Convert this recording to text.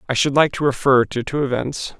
I should like to refer to two events.